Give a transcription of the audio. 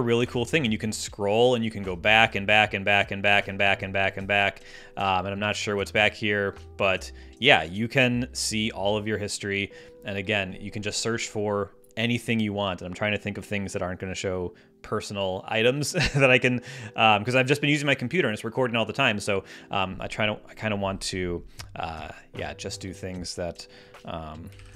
really cool thing, and you can scroll and you can go back and back and back and back and back and back and back. And I'm not sure what's back here, but yeah, you can see all of your history. And again, you can just search for anything you want. And I'm trying to think of things that aren't going to show personal items that I can, because I've just been using my computer and it's recording all the time. So I kind of want to, yeah, just do things that